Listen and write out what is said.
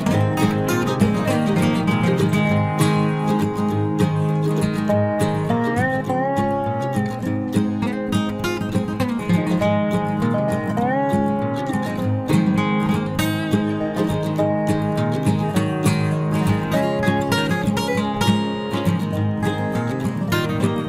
(no speech)